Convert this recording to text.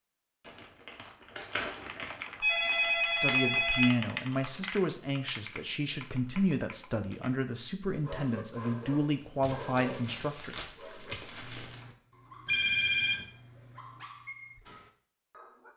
study of the piano, and my sister was anxious that she should continue that study under the superintendence of a duly qualified instructor.